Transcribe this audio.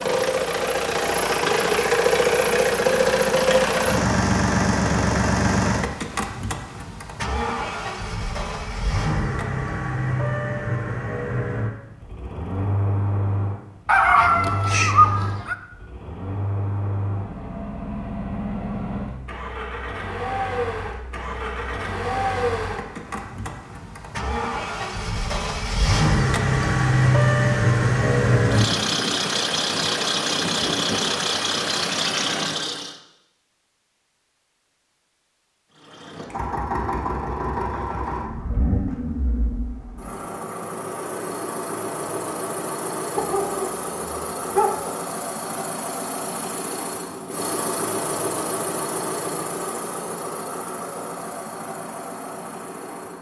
(no speech)